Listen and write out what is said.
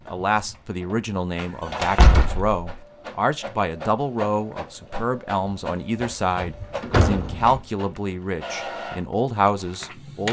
alas for the original name of Bachelor's Row, arched by a double row of superb elms on either side, is incalculably rich in old houses,